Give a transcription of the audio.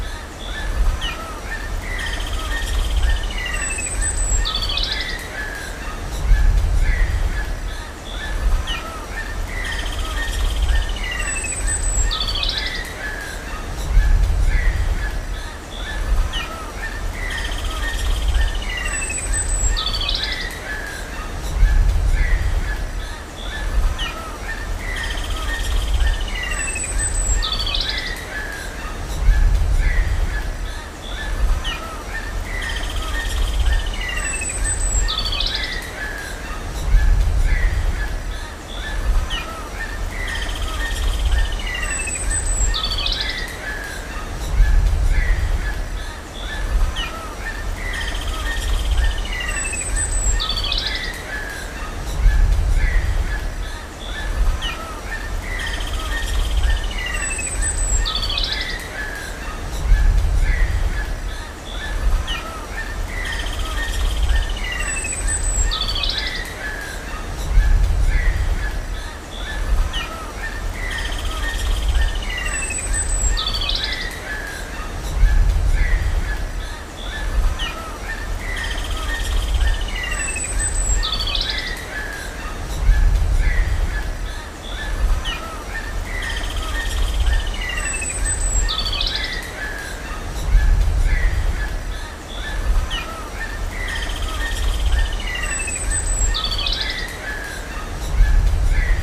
(no speech)